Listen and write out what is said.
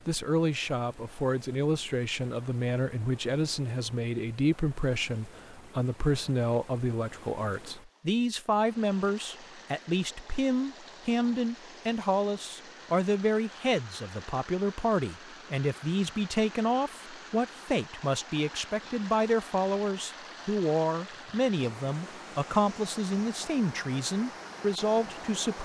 This early shop affords an illustration of the manner in which Edison has made a deep impression on the personnel of the electrical arts. These 5 members, at least Pym, Hampden, and Hollis, are the very heads of the popular party, and if these be taken off, what fate must be expected by their followers, who are, many of them, accomplices in the same treason, resolved to support